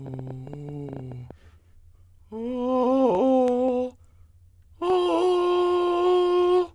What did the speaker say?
(no speech)